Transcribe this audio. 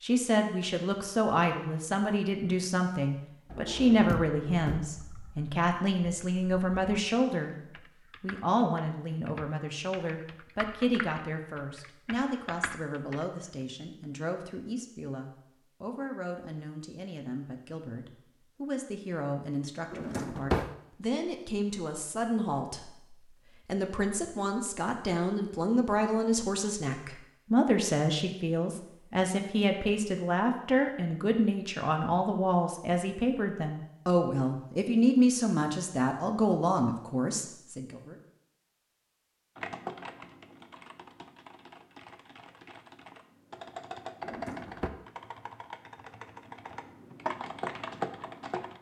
She said we should look so idle if somebody didn't do something, but she never really hems. And Kathleen is leaning over Mother's shoulder. We all wanted to lean over Mother's shoulder, but Kitty got there first. Now they crossed the river below the station and drove through East Beulah, over a road unknown to any of them but Gilbert, who was the hero and instructor of the party. Then it came to a sudden halt, and the prince at once got down and flung the bridle on his horse's neck. Mother says she feels as if he had pasted laughter and good nature on all the walls as he papered them. Oh, well, if you need me so much as that, I'll go along, of course, said Gilbert.